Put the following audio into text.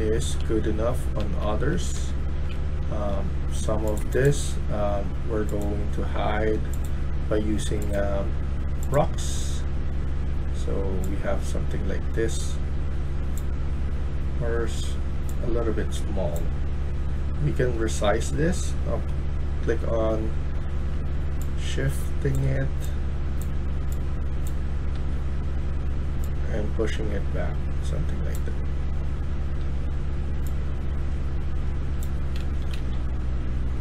is good enough on others. Some of this we're going to hide by using rocks. So we have something like this, or a little bit small. We can resize this. I'll click on shifting it and pushing it back, something like that.